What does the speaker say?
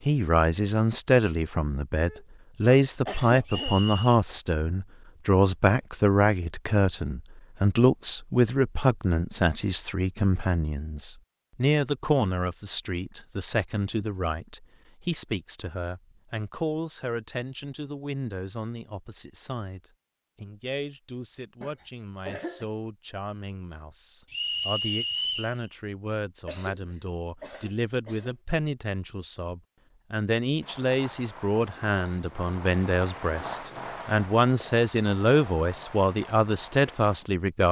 He rises unsteadily from the bed, lays the pipe upon the hearthstone, draws back the ragged curtain, and looks with repugnance at his three companions. Near the corner of the street, the second to the right, he speaks to her, and calls her attention to the windows on the opposite side. "Engaged to sit watching my so charming mouse," are the explanatory words of Madame Dor, delivered with a penitential sob, and then each lays his broad hand upon Vendale's breast, and one says in a low voice, while the other steadfastly regards